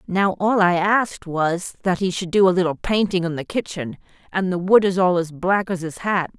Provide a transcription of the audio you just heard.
Now all I asked was that he should do a little painting in the kitchen, and the wood is all as black as his hat.